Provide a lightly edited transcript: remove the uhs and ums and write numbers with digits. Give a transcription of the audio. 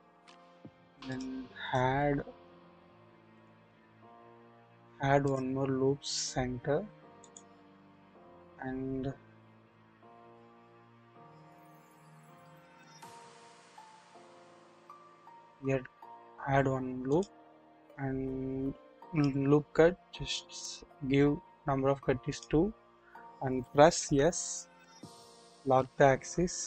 then add one more loop center, and yet add one loop, and loop cut, just give number of cut is 2 and press yes, lock the axis.